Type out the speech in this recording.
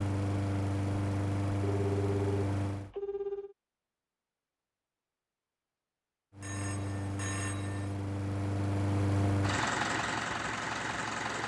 (no speech)